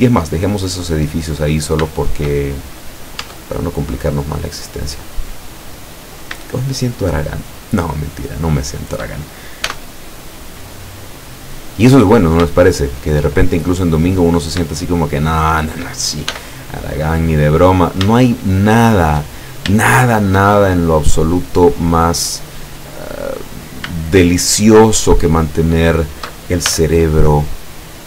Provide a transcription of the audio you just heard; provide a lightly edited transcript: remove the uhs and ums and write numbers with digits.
Y es más, dejemos esos edificios ahí solo porque, para no complicarnos más la existencia. ¿Cómo me siento Aragán? No, mentira, no me siento Aragán. Y eso es bueno, ¿no les parece? Que de repente incluso en domingo uno se siente así como que no, sí, Aragán ni de broma. No hay nada en lo absoluto más delicioso que mantener el cerebro